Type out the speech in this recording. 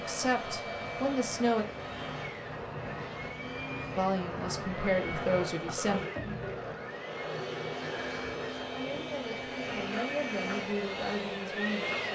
except when the snow volume is compared with those of December. Many of the garden is wonders.